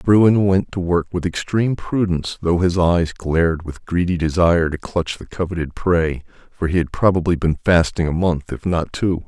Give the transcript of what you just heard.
Bruin went to work with extreme prudence, though his eyes glared with greedy desire to clutch the coveted prey, for he had probably been fasting a month, if not 2.